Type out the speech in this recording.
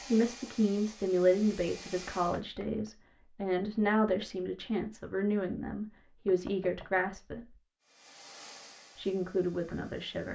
He missed the keen, stimulating debates of his college days, and, now there seemed a chance of renewing them, he was eager to grasp it. She concluded with another shiver.